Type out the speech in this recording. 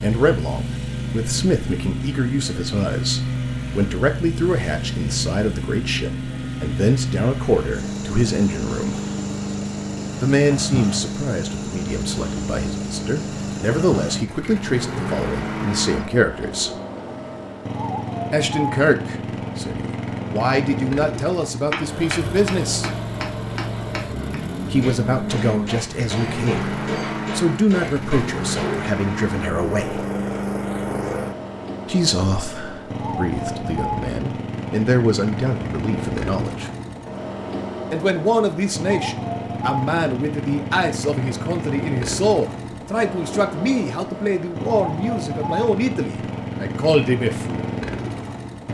and Revlon, with Smith making eager use of his eyes, went directly through a hatch in the side of the great ship, and thence down a corridor to his engine room. The man seemed surprised at the medium selected by his visitor. Nevertheless, he quickly traced the following in the same characters. "Ashton-Kirk," said he, "why did you not tell us about this piece of business?" "He was about to go just as you came, so do not reproach yourself for having driven her away." "She's off," breathed the young man, and there was undoubted relief in the knowledge. "And when one of this nation, a man with the ice of his country in his soul, tried to instruct me how to play the war music of my own Italy, I called him a fool.